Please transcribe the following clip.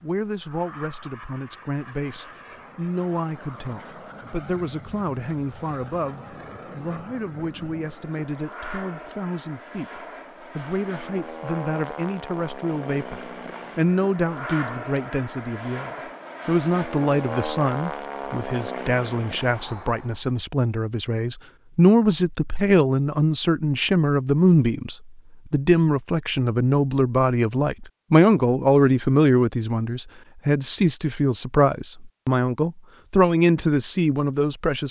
Where this vault rested upon its granite base, no eye could tell, but there was a cloud hanging far above, the height of which we estimated at 12,000 feet, a greater height than that of any terrestrial vapor, and no doubt due to the great density of the air. It was not the light of the sun, with his dazzling shafts of brightness and the splendor of his rays, nor was it the pale and uncertain shimmer of the moonbeams, the dim reflection of a nobler body of light. My uncle, already familiar with these wonders, had ceased to feel surprise. My uncle, throwing into the sea one of those precious